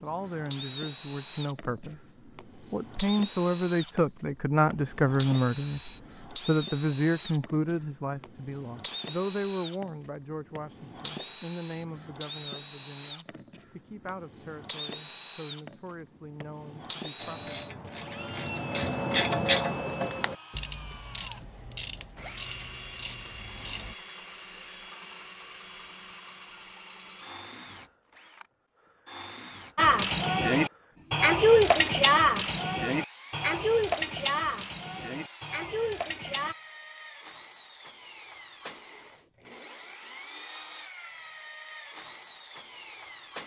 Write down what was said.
But all their endeavours were to no purpose. What pains soever they took, they could not discover the murderer, so that the vizier concluded his life to be lost. Though they were warned by George Washington, in the name of the governor of Virginia, to keep out of territory so notoriously known to be property of the I'm doing a good job. I'm doing a good job. I'm doing a good job.